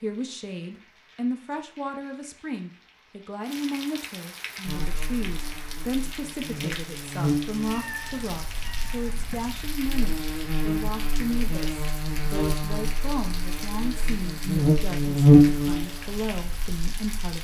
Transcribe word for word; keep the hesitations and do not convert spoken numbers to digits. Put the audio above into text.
Here was shade, and the fresh water of a spring that gliding among the turf and among the trees, thence precipitated itself from rock to rock, till its dashing murmur were lost in the abyss, though its white foam was long seen in the darkness of the pines below, beneath and part of